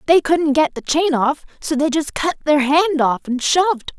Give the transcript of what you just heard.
They couldn't get the chain off, so they just cut their hand off and shoved.